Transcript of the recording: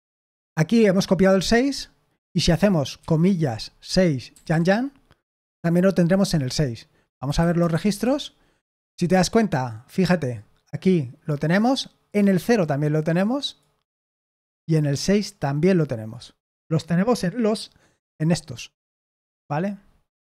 Aquí hemos copiado el 6 y si hacemos comillas 6 yan, también lo tendremos en el 6. Vamos a ver los registros. Si te das cuenta, fíjate, aquí lo tenemos, en el 0 también lo tenemos y en el 6 también lo tenemos. Los tenemos en estos, ¿vale?